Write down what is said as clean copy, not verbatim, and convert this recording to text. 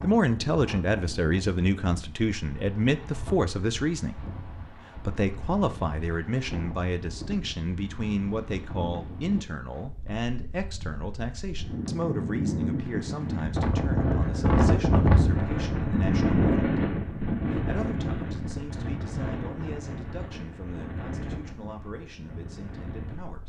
The more intelligent adversaries of the new Constitution admit the force of this reasoning, but they qualify their admission by a distinction between what they call internal and external taxation. This mode of reasoning appears sometimes to turn upon the supposition of usurpation in the national movement. At other times, it seems to be designed only as a deduction from the constitutional operation of its intended powers.